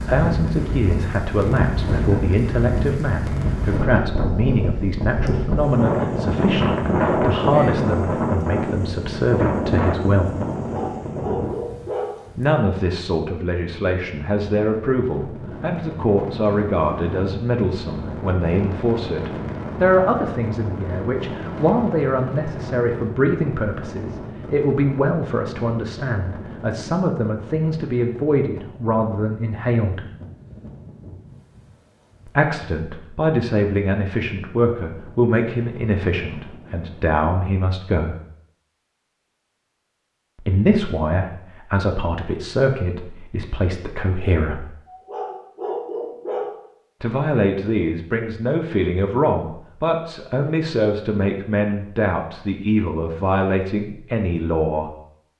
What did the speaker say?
Thousands of years had to elapse before the intellect of man could grasp the meaning of these natural phenomena sufficiently to harness them and make them subservient to his will. None of this sort of legislation has their approval, and the courts are regarded as meddlesome when they enforce it. There are other things in the air which, while they are unnecessary for breathing purposes, it will be well for us to understand, as some of them are things to be avoided rather than inhaled. Accident, by disabling an efficient worker, will make him inefficient, and down he must go. In this wire, as a part of its circuit, is placed the coherer. To violate these brings no feeling of wrong, but only serves to make men doubt the evil of violating any law.